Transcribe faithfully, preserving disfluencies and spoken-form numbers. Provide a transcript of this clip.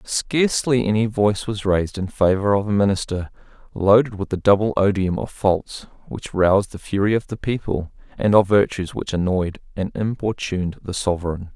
Scarcely any voice was raised in favour of a minister loaded with the double odium of faults which roused the fury of the people, and of virtues which annoyed and importuned the sovereign.